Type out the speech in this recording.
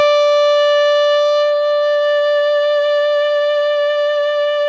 (no speech)